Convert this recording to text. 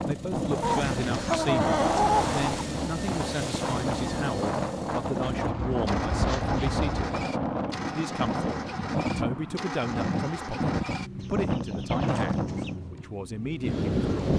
They both looked glad enough to see me. Then nothing would satisfy Mrs. Howard but that I should warm myself and be seated. Please come forward. Toby took a donut from his pocket and put it into the tiny hand, which was immediately withdrawn.